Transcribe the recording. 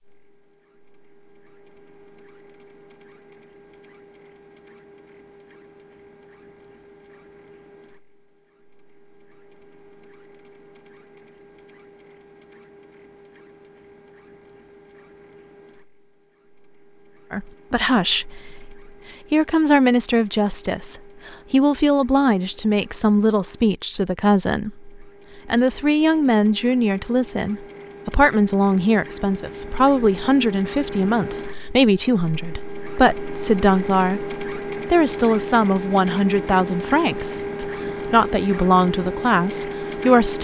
But hush! Here comes our Minister of Justice. He will feel obliged to make some little speech to the cousin." And the three young men drew near to listen. "Apartments along here expensive, probably 150 a month, maybe 200. But," said Danglars, "there is still a sum of 100,000 francs. Not that you belong to the class. You are still